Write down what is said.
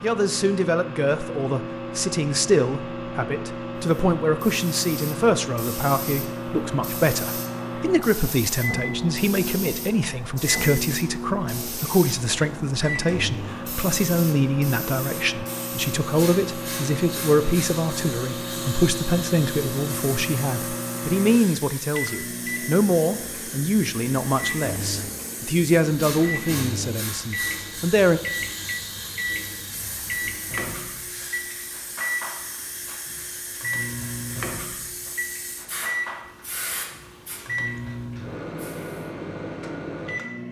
The others soon develop girth, or the sitting still habit, to the point where a cushioned seat in the first row of the palki looks much better. In the grip of these temptations, he may commit anything from discourtesy to crime, according to the strength of the temptation, plus his own leaning in that direction. And she took hold of it as if it were a piece of artillery, and pushed the pencil into it with all the force she had. But he means what he tells you. No more, and usually not much less. Enthusiasm does all things, said Emerson. And there...